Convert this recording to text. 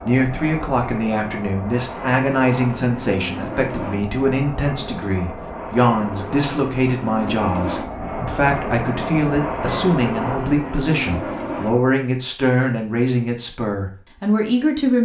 Near 3 o'clock in the afternoon, this agonizing sensation affected me to an intense degree. Yawns dislocated my jaws. In fact, I could feel it assuming an oblique position, lowering its stern and raising its spur. And we're eager to